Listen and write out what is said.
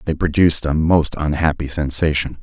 They produced a most unhappy sensation.